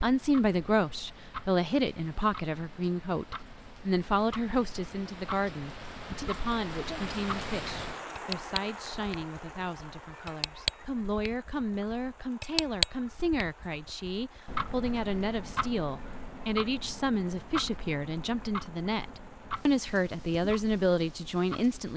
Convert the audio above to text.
Unseen by the Grosch, Bella hid it in a pocket of her green coat, and then followed her hostess into the garden, and to the pond which contained the fish, their sides shining with 1,000 different colors. "Come lawyer, come miller, come tailor, come singer," cried she, holding out a net of steel, and at each summons a fish appeared and jumped into the net. One is hurt at the other's inability to join instantly